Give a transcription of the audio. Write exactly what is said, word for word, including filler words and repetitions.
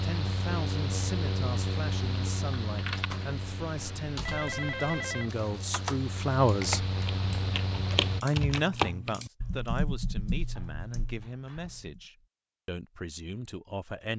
ten thousand scimitars flash in the sunlight, and thrice ten thousand dancing girls strew flowers. I knew nothing but that I was to meet a man and give him a message. Don't presume to offer any